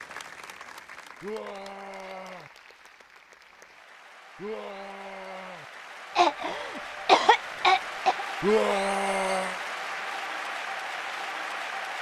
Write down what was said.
(no speech)